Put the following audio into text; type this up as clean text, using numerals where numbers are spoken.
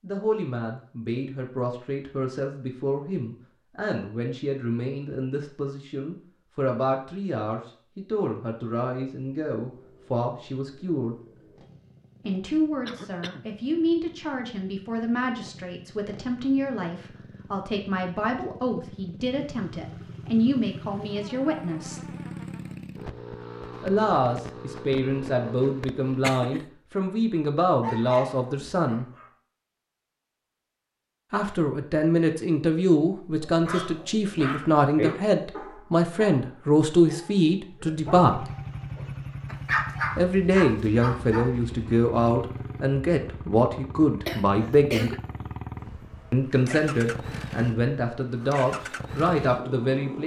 The holy man bade her prostrate herself before him, and when she had remained in this position for about 3 hours, he told her to rise and go, for she was cured. In 2 words, sir, if you mean to charge him before the magistrates with attempting your life, I'll take my Bible oath he did attempt it, and you may call me as your witness. Alas, his parents had both become blind from weeping about the loss of their son. After a 10 minutes interview, which consisted chiefly of nodding the head, my friend rose to his feet to depart. Every day the young fellow used to go out and get what he could by begging, and consented and went after the dog right up to the very place